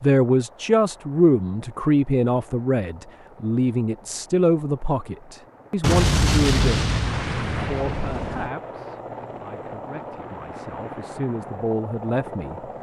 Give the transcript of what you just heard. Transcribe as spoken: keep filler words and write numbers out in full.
There was just room to creep in off the red, leaving it still over the pocket. He's wanted to do it again. Or perhaps I corrected myself as soon as the ball had left me.